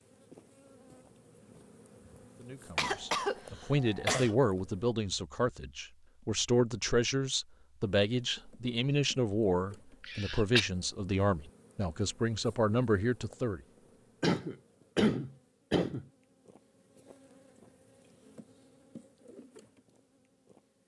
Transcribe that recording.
The newcomers, acquainted as they were with the buildings of Carthage, were stored the treasures, the baggage, the ammunition of war, and the provisions of the army. Malchus brings up our number here to 30.